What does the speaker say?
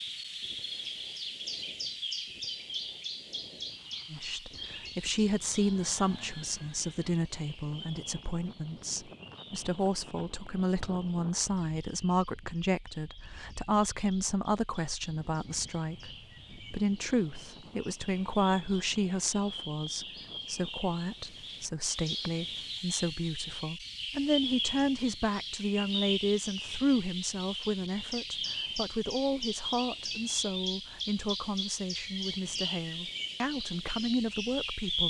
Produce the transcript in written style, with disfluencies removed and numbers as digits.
If she had seen the sumptuousness of the dinner table and its appointments. Mr. Horsfall took him a little on one side, as Margaret conjectured, to ask him some other question about the strike, but in truth it was to inquire who she herself was, so quiet, so stately, and so beautiful. And then he turned his back to the young ladies and threw himself with an effort, but with all his heart and soul, into a conversation with Mr. Hale. Out and coming in of the work people,